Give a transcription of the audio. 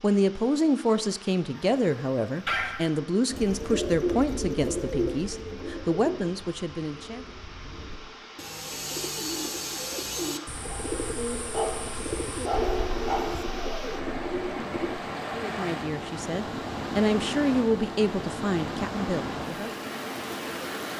When the opposing forces came together, however, and the Blueskins pushed their points against the Pinkies, the weapons which had been enchanted... "My dear," she said, "and I'm sure you will be able to find Captain Bill."